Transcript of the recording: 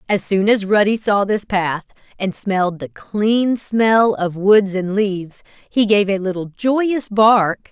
As soon as Ruddy saw this path and smelled the clean smell of woods and leaves, he gave a little joyous bark